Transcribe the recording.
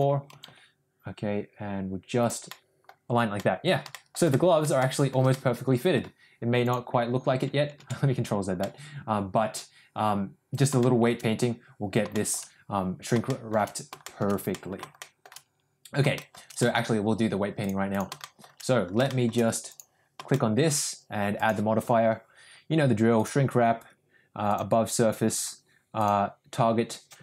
Okay, and we'll just align it like that. Yeah, so the gloves are actually almost perfectly fitted. It may not quite look like it yet. Let me Control-Z that. But just a little weight painting will get this shrink wrapped perfectly. Okay, so actually we'll do the weight painting right now. So let me just click on this and add the modifier. You know the drill, shrink wrap, above surface, target